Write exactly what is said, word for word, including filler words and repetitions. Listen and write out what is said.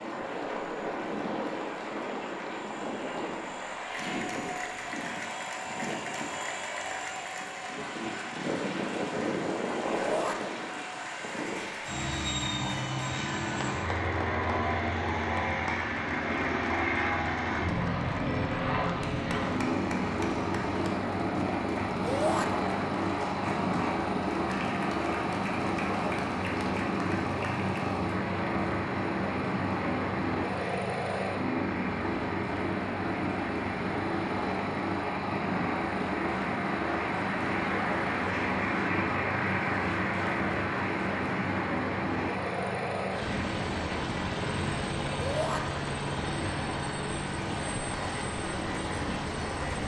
(no speech)